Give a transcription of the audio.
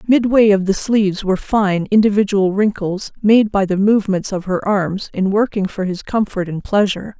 Midway of the sleeves were fine individual wrinkles made by the movements of her arms in working for his comfort and pleasure.